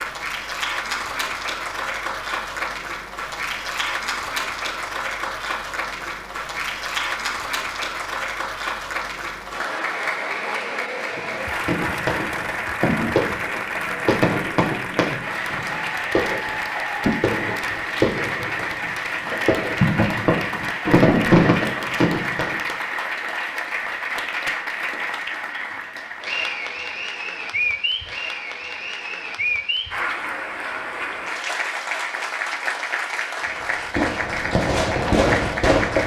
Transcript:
(no speech)